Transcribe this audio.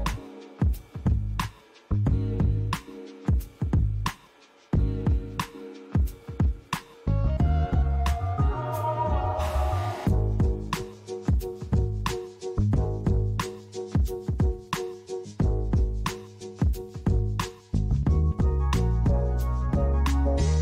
(no speech)